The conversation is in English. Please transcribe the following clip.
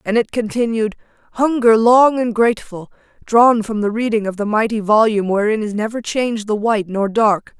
And it continued, "Hunger long and grateful, drawn from the reading of the mighty volume wherein is never changed the white nor dark,